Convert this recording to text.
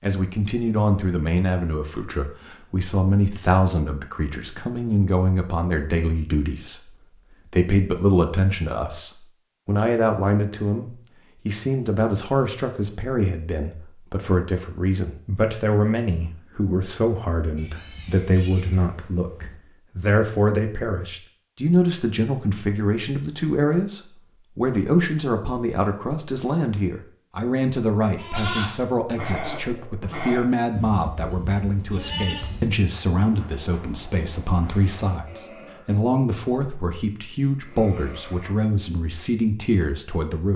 As we continued on through the main avenue of Phutra, we saw many thousand of the creatures coming and going upon their daily duties. They paid but little attention to us. When I had outlined it to him, he seemed about as horror-struck as Perry had been, but for a different reason. But there were many who were so hardened that they would not look. Therefore they perished. Do you notice the general configuration of the two areas? Where the oceans are upon the outer crust is land here. I ran to the right, passing several exits choked with the fear-mad mob that were battling to escape. Hedges surrounded this open space upon 3 sides, and along the 4th were heaped huge boulders which rose in receding tiers toward the roof.